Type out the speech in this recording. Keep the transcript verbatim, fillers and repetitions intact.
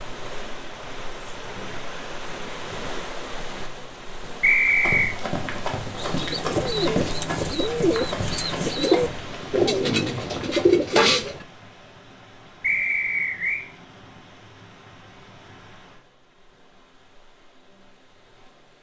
(no speech)